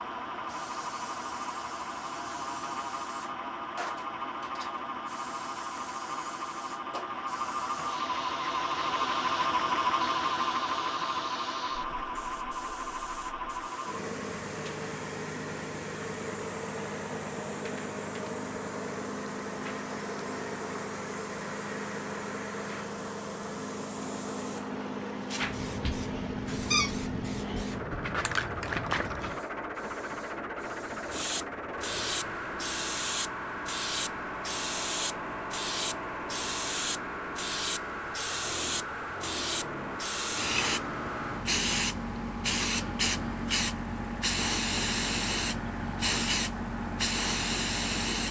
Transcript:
(no speech)